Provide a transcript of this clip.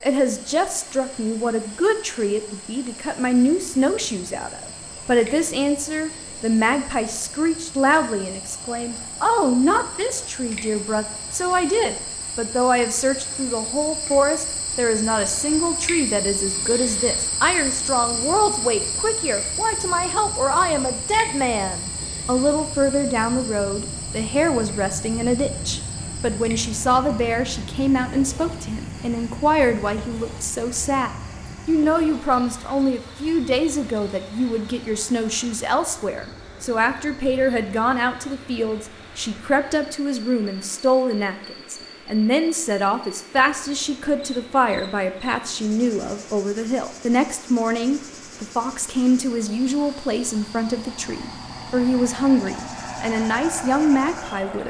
It has just struck me what a good tree it would be to cut my new snowshoes out of. But at this answer, the magpie screeched loudly and exclaimed, "Oh, not this tree, dear brother." So I did, but though I have searched through the whole forest, there is not a single tree that is as good as this. "Iron strong, world's weight, quick here, fly to my help, or I am a dead man." A little further down the road, the hare was resting in a ditch. But when she saw the bear, she came out and spoke to him, and inquired why he looked so sad. "You know you promised only a few days ago that you would get your snowshoes elsewhere." So after Peter had gone out to the fields, she crept up to his room and stole the napkins, and then set off as fast as she could to the fire by a path she knew of over the hill. The next morning, the fox came to his usual place in front of the tree, for he was hungry, and a nice young magpie would